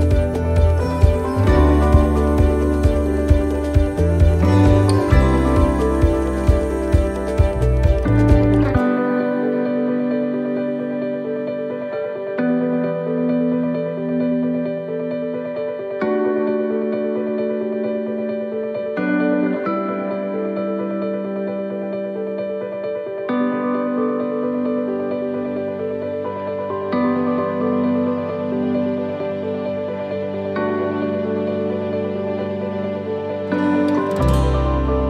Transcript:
(no speech)